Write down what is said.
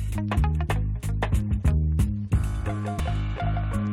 (no speech)